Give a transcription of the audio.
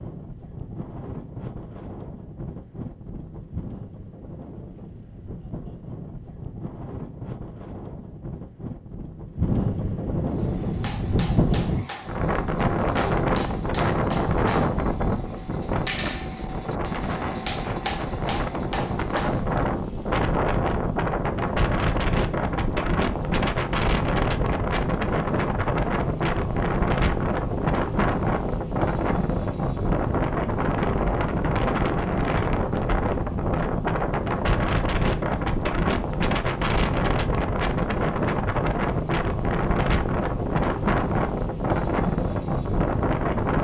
(no speech)